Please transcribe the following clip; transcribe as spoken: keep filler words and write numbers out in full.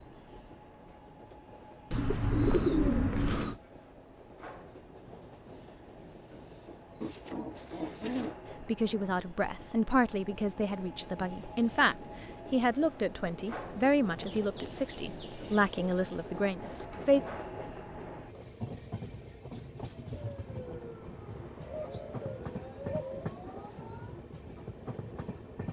Because she was out of breath, and partly because they had reached the buggy. In fact, he had looked at twenty very much as he looked at sixty, lacking a little of the greyness. Faith